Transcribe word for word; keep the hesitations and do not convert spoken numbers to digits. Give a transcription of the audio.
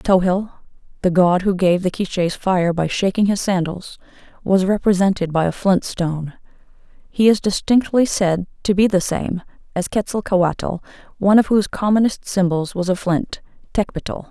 Tohil, the god who gave the Quiches fire by shaking his sandals, was represented by a flint stone. He is distinctly said to be the same as Quetzalcoatl, one of whose commonest symbols was a flint, Tecpitl.